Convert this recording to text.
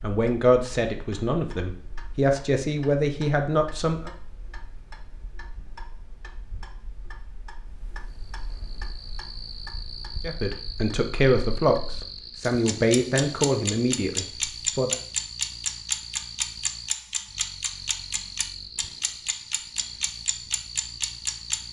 And when God said it was none of them, he asked Jesse whether he had not some... shepherd and took care of the flocks. Samuel bade them call him immediately. For that